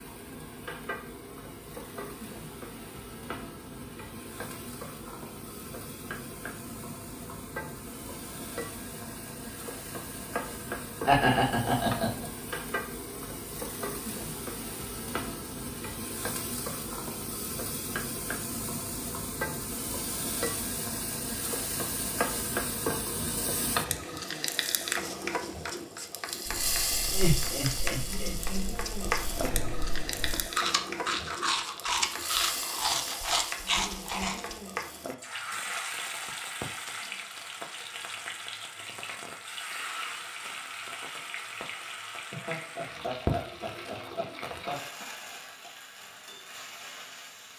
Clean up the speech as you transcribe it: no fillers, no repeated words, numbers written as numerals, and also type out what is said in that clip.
(no speech)